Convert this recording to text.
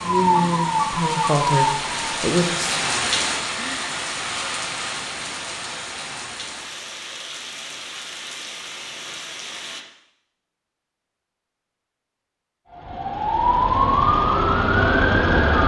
I faltered. It was...